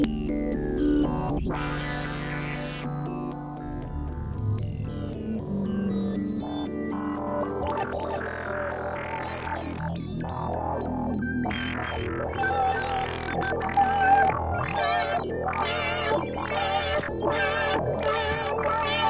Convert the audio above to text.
(no speech)